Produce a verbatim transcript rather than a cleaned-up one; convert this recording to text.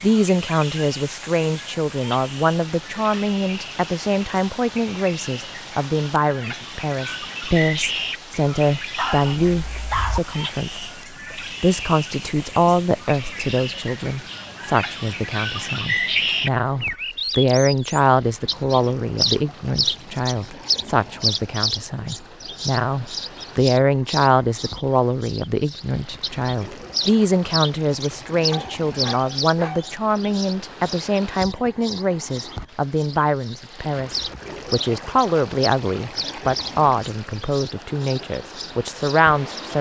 These encounters with strange children are one of the charming and at the same time poignant graces of the environs of Paris. Paris, center, banlieue, circumference. This constitutes all the earth to those children. Such was the countersign. Now, the erring child is the corollary of the ignorant child. Such was the countersign. Now, the erring child is the corollary of the ignorant child. These encounters with strange children are one of the charming and at the same time poignant graces of the environs of Paris, which is tolerably ugly, but odd and composed of two natures, which surrounds